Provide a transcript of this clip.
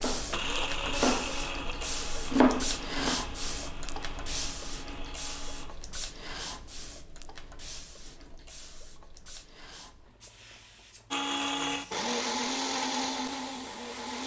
(no speech)